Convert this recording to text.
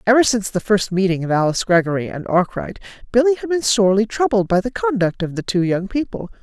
Ever since the first meeting of Alice Greggory and Arkwright, Billy had been sorely troubled by the conduct of the two young people.